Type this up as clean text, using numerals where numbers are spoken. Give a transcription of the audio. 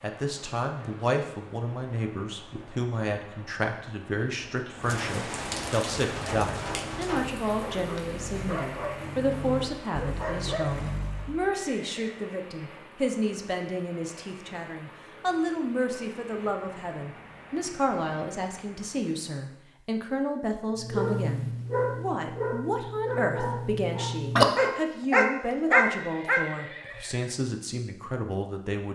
At this time, the wife of one of my neighbors, with whom I had contracted a very strict friendship, fell sick and died. And Archibald generally submitted, for the force of habit is strong. "Mercy!" shrieked the victim, his knees bending and his teeth chattering. "A little mercy for the love of heaven!" "Miss Carlyle is asking to see you, sir, and Colonel Bethel's come again." What on earth?" began she. "Have you been with Archibald for?" Circumstances, it seemed incredible that they would